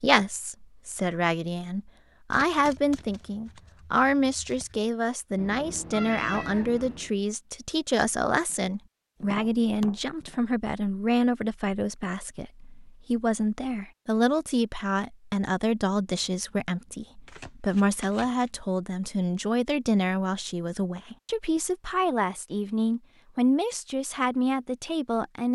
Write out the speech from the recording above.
"Yes," said Raggedy Ann. "I have been thinking. Our mistress gave us the nice dinner out under the trees to teach us a lesson." Raggedy Ann jumped from her bed and ran over to Fido's basket. He wasn't there. The little teapot and other doll dishes were empty, but Marcella had told them to enjoy their dinner while she was away. "A piece of pie last evening when Mistress had me at the table and